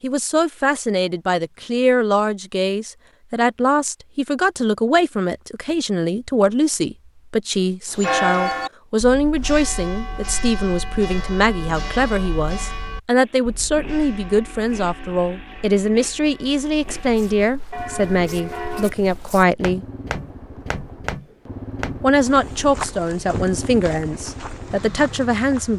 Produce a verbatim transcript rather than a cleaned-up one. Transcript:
He was so fascinated by the clear, large gaze that at last he forgot to look away from it occasionally toward Lucy. But she, sweet child, was only rejoicing that Stephen was proving to Maggie how clever he was, and that they would certainly be good friends after all. "It is a mystery easily explained, dear," said Maggie, looking up quietly. "One has not chalk stones at one's finger ends, that the touch of a handsome